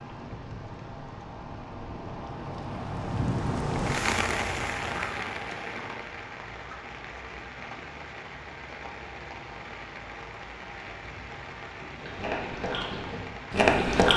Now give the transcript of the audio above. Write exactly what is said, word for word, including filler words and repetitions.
(no speech)